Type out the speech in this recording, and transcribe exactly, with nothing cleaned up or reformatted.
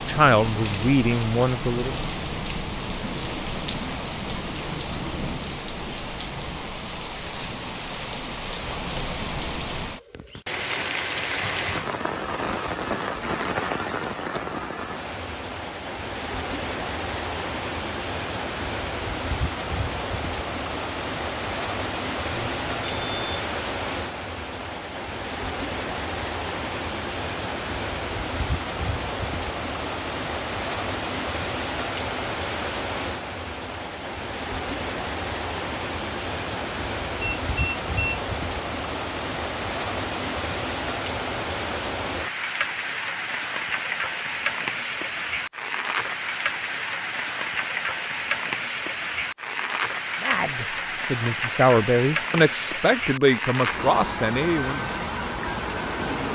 child was reading wonderful little Mad, said Missus Sowerberry. Unexpectedly come across any when